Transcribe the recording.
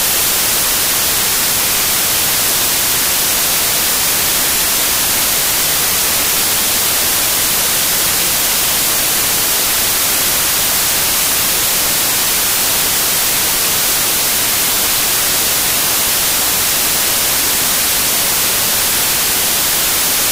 (no speech)